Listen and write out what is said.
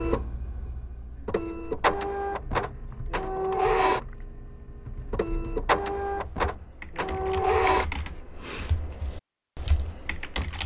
(no speech)